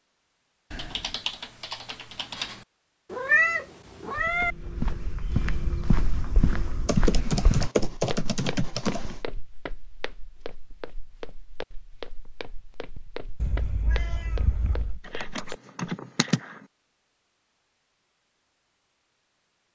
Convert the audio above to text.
(no speech)